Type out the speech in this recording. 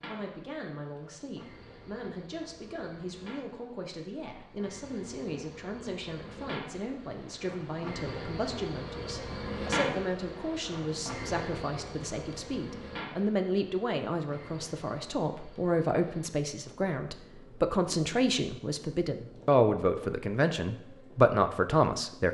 When I began my long sleep, man had just begun his real conquest of the air in a sudden series of transoceanic flights in airplanes driven by internal combustion motors. A certain amount of caution was sacrificed for the sake of speed, and the men leaped away either across the forest top or over open spaces of ground. But concentration was forbidden. All would vote for the convention, but not for Thomas, their